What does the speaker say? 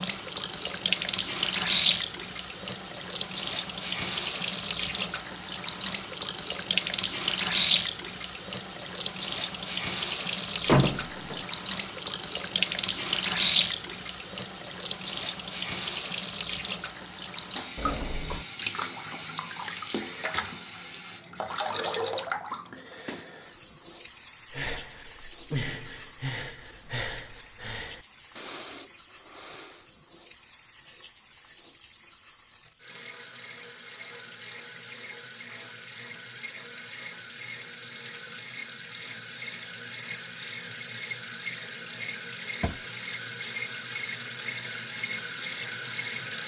(no speech)